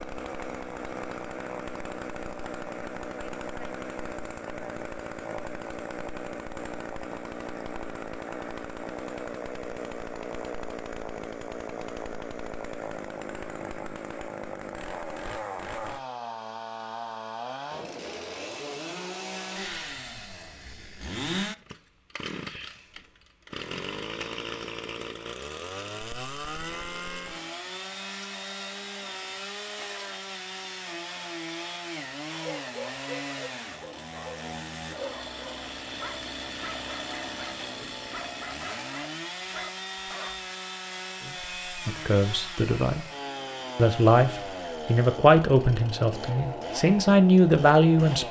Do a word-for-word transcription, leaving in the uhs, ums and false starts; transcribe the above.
Goes to the right. That's life. He never quite opened himself to me, since I knew the value and